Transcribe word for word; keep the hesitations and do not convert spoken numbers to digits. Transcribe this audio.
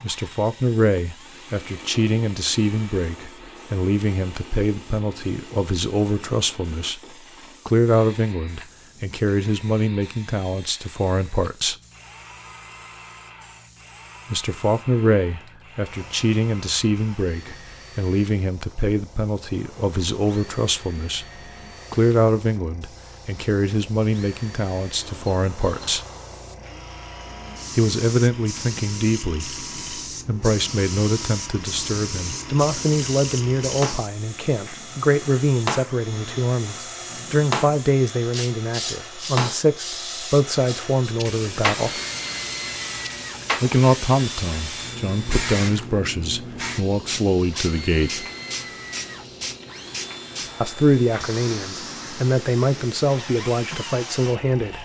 Mister Faulkner Wray, after cheating and deceiving Brake, and leaving him to pay the penalty of his over-trustfulness, cleared out of England and carried his money-making talents to foreign parts. Mister Faulkner Wray, after cheating and deceiving Brake, and leaving him to pay the penalty of his over-trustfulness, cleared out of England and carried his money-making talents to foreign parts. He was evidently thinking deeply, and Bryce made no attempt to disturb him. Demosthenes led them near to Olpae and encamped, a great ravine separating the two armies. During five days they remained inactive. On the sixth, both sides formed an order of battle. Like an automaton, John put down his brushes and walked slowly to the gate. Passed through the Acarnanians, and that they might themselves be obliged to fight single-handed,